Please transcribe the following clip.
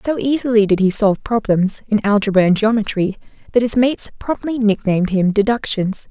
Though easily did he solve problems in algebra and geometry that his mates promptly nicknamed him Deductions.